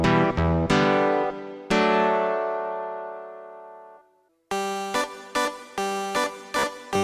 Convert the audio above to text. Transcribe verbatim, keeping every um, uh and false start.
(no speech)